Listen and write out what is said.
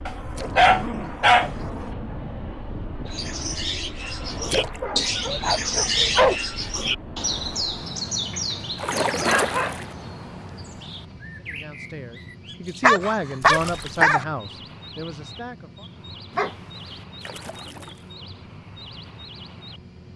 Downstairs, you could see a wagon drawn up beside the house. There was a stack of